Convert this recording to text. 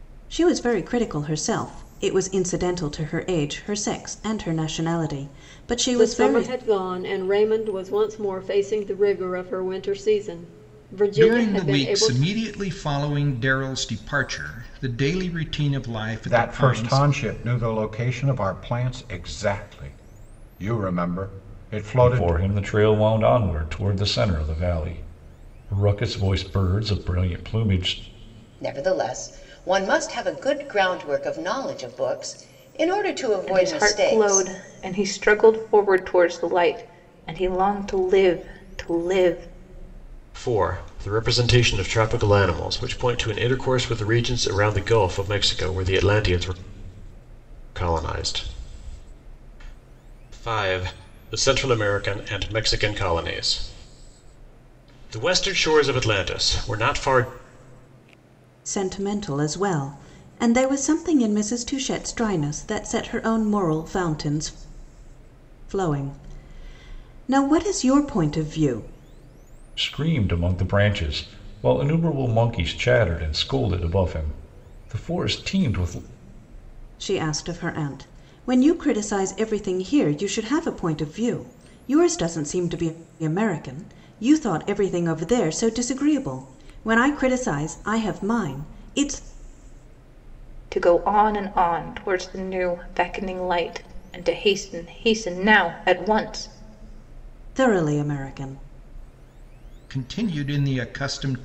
She was very critical herself. It was incidental to her age, her sex, and her nationality. But she was very... The summer had gone, and Raymond was once more facing the rigor of her winter season. During the weeks immediately following Daryl's departure, the daily routine of life at that first township knew the location of our plants exactly. You remember. It floated... Before him, the trail wound onward toward the center of the valley. Ruckus-voiced birds of brilliant plumage. Nevertheless, one must have a good groundwork of knowledge of books in order to avoid mistakes. His heart glowed, and he struggled forward towards the light, and he longed to live, to live. 4. The representation of tropical animals, which point to an intercourse with the regions around the Gulf of Mexico where the Atlanteans were colonized. 5. The Central American and Mexican colonies. The western shores of Atlantis were not far sentimental as well, and there was something in Mrs. Touchette's dryness that set her own moral fountains flowing. Now, what is your point of view? Screamed among the branches, while innumerable monkeys chattered and scolded above him. The forest teemed with... She asked of her aunt. When you criticize everything here, you should have a point of view. Yours doesn't seem to be American. You thought everything over there so disagreeable. When I criticize, I have mine. It's to go on and on towards the new, beckoning light, and to hasten now, at once. Thoroughly American. Continued in the accustomed